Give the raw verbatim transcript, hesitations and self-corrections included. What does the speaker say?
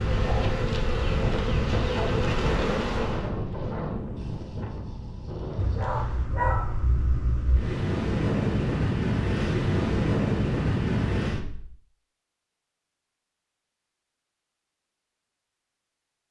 (no speech)